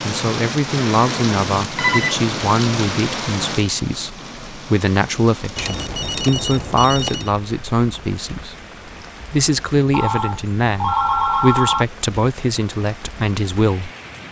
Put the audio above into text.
And so everything loves another, which is one with it in species, with a natural affection, insofar as it loves its own species. This is clearly evident in man, with respect to both his intellect and his will.